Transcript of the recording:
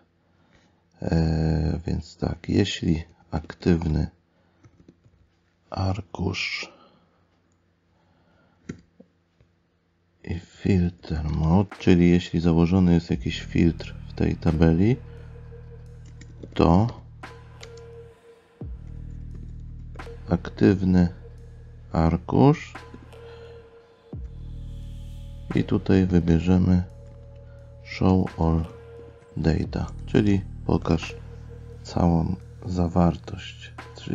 Więc tak, jeśli aktywny arkusz i filter mode, czyli jeśli założony jest jakiś filtr w tej tabeli, to aktywny arkusz i tutaj wybierzemy Show All Data, czyli pokaż całą zawartość.